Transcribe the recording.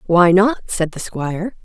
"Why not?" said the squire.